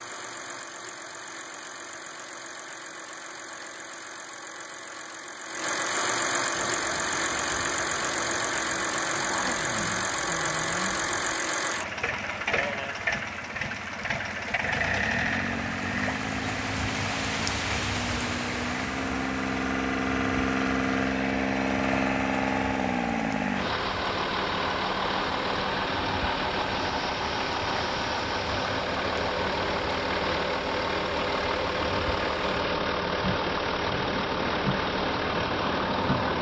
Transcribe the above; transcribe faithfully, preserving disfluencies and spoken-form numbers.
(no speech)